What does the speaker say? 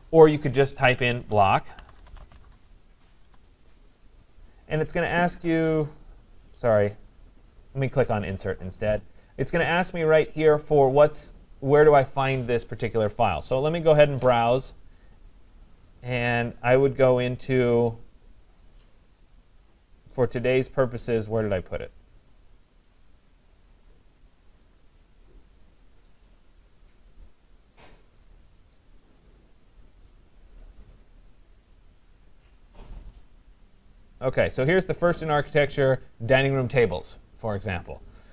Or you could just type in block. And it's going to ask you, sorry, let me click on insert instead. It's going to ask me right here for where do I find this particular file. So let me go ahead and browse. And I would go into, for today's purposes, where did I put it? OK, so here's the first in architecture dining room tables, for example.